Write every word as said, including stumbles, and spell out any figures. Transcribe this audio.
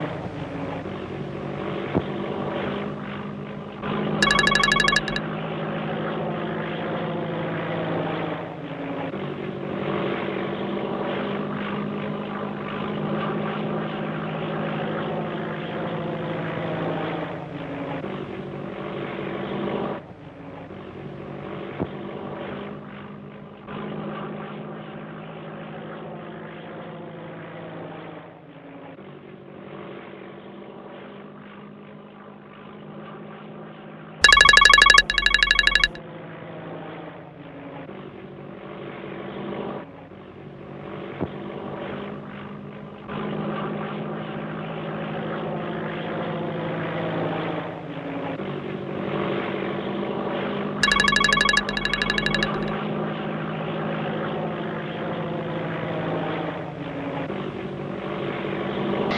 (no speech)